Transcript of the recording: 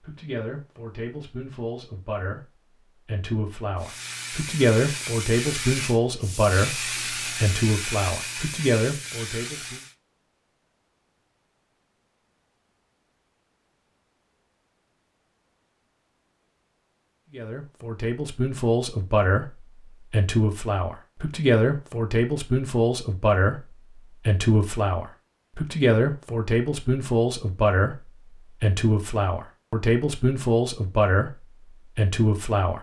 Cook together 4 tablespoonfuls of butter and 2 of flour. Cook together 4 tablespoonfuls of butter and 2 of flour. Cook together 4 tablespoonfuls. Together 4 tablespoonfuls of butter and 2 of flour. Cook together 4 tablespoonfuls of butter and 2 of flour. Cook together 4 tablespoonfuls of butter and 2 of flour. 4 tablespoonfuls of butter and 2 of flour.